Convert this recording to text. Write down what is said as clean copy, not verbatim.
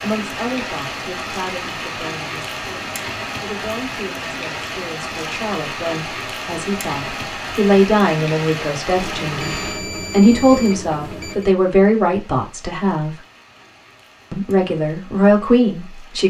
Amongst other thoughts, he was proud of his preparing of his school. He was going through his experience for Charlotte when, as he thought, he lay dying in Enrico's death chamber, and he told himself that they were very right thoughts to have. Regular royal queen, she